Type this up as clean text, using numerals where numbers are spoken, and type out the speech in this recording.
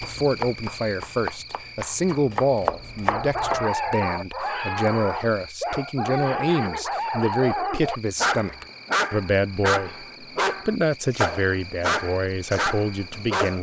before it opened fire first. A single ball from the dexterous band of General Harris, taking General Ames in the very pit of his stomach. A bad boy. But not such a very bad boy as I told you to begin